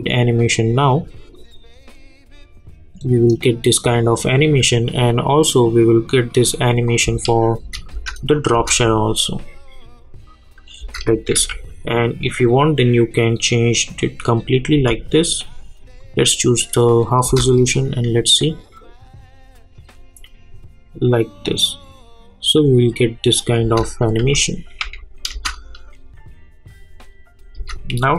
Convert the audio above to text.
animation now. We will get this kind of animation, and also we will get this animation for the drop shadow also, like this. And if you want, then you can change it completely like this. Let's choose the half resolution and let's see, like this. So we will get this kind of animation. Now